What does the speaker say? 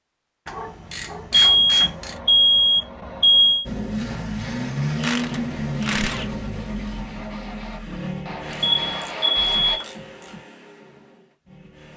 (no speech)